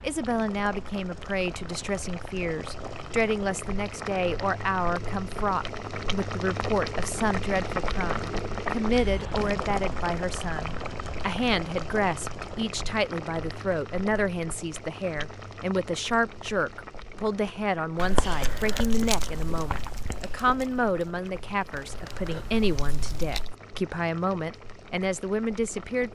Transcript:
Isabella now became a prey to distressing fears, dreading lest the next day or hour come fraught with the report of some dreadful crime, committed or abetted by her son. A hand had grasped each tightly by the throat, another hand seized the hair, and with a sharp jerk, pulled the head on one side, breaking the neck in a moment, a common mode among the Kaffirs of putting anyone to death. Occupy a moment, and as the women disappeared